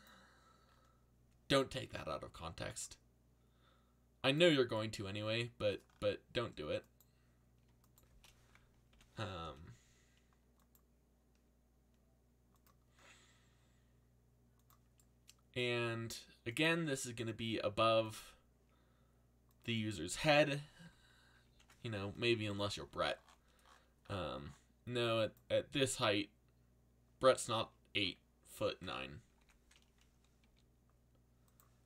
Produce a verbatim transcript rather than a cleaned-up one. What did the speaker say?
Don't take that out of context. I know you're going to anyway, but but don't do it. Um, and again, this is going to be above the user's head. You know, maybe unless you're Brett. Um, no, at, at this height, Brett's not eight foot nine.